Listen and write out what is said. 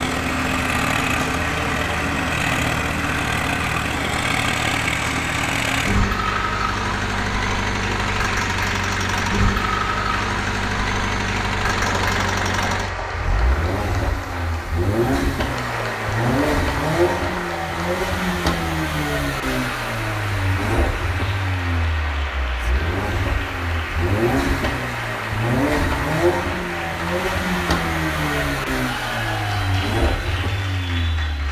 (no speech)